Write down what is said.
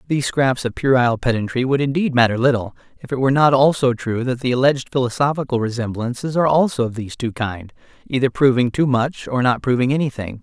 These scraps of puerile pedantry would indeed matter little, if it were not also true that the alleged philosophical resemblances are also of these two kinds, either proving too much or not proving anything.